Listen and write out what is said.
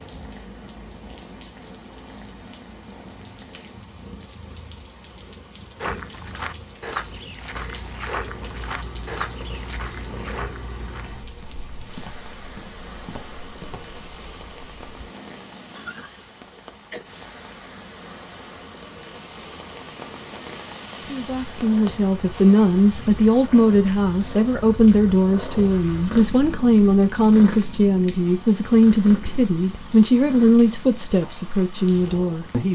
She was asking herself if the nuns at the old moated house ever opened their doors to women, whose one claim on their common Christianity was the claim to be pitied, when she heard Linley's footsteps approaching the door.